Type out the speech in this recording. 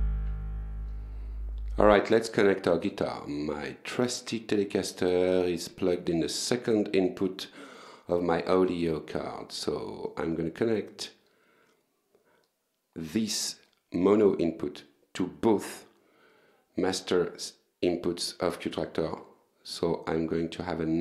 Alright, let's connect our guitar. My trusty Telecaster is plugged in the second input of my audio card. So I'm going to connect this mono input to both master inputs of Qtractor. So I'm going to have a